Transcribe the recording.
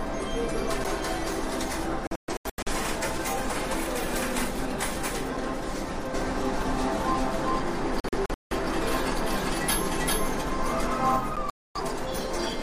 (no speech)